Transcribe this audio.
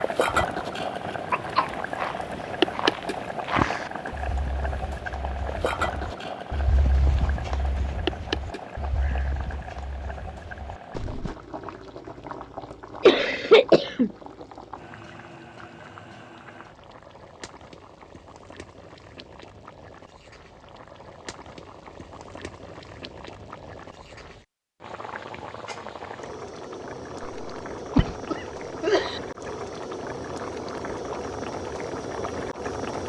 (no speech)